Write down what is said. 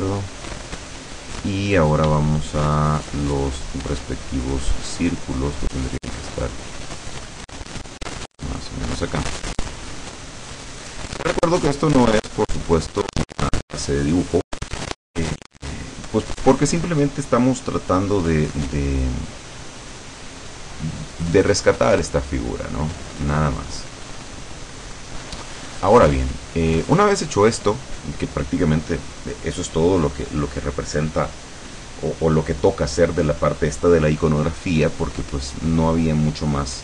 Y ahora vamos a los respectivos círculos que tendrían que estar más o menos acá. Recuerdo que esto no es, por supuesto, una clase de dibujo, pues porque simplemente estamos tratando de rescatar esta figura, ¿no? Nada más. Ahora bien, una vez hecho esto, que prácticamente eso es todo lo que representa o lo que toca hacer de la parte esta de la iconografía, porque pues no había mucho más